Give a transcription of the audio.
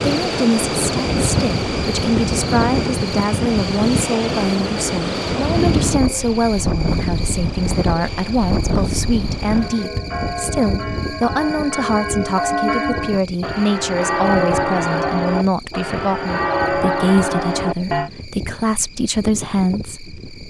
They lived in this ecstatic state, which can be described as the dazzling of one soul by another soul. No one understands so well as a woman how to say things that are, at once, both sweet and deep. Still, though unknown to hearts intoxicated with purity, nature is always present and will not be forgotten. They gazed at each other. They clasped each other's hands.